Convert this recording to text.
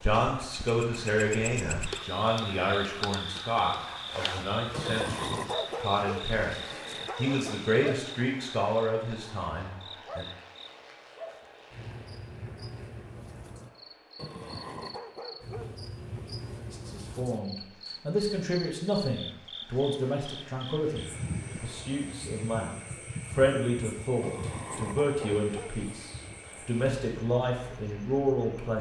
John Scotus Erigena, John the Irish-born Scot of the 9th century, taught in Paris. He was the greatest Greek scholar of his time. Formed, and this contributes nothing towards domestic tranquility, pursuits of man, friendly to thought, to virtue and to peace, domestic life in rural places.